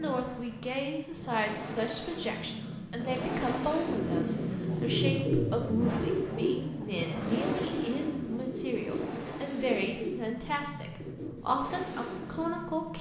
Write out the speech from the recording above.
North we gaze aside to such projections, and they become bold with us, the shape of roofing being then nearly immaterial and very fantastic, often a conical